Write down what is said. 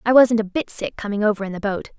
I wasn't a bit sick coming over in the boat.